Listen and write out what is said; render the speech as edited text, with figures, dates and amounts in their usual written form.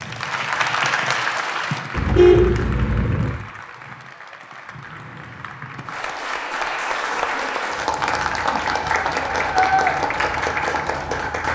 (no speech)